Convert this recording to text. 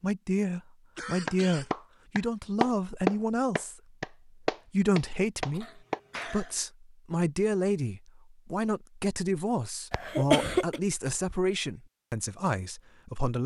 My dear, you don't love anyone else. You don't hate me. But, my dear lady, why not get a divorce? Or at least a separation? Pensive eyes upon the